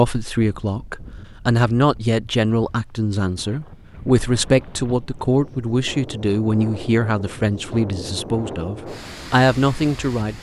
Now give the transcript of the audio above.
off at 3 o'clock, and have not yet General Acton's answer with respect to what the court would wish you to do when you hear how the French fleet is disposed of, I have nothing to write